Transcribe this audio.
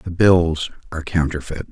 The bills are counterfeit.